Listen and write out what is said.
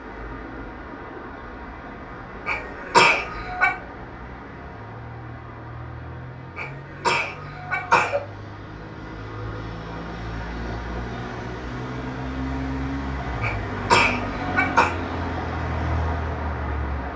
(no speech)